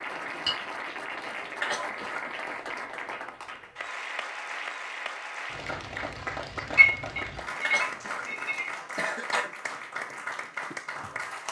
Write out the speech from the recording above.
(no speech)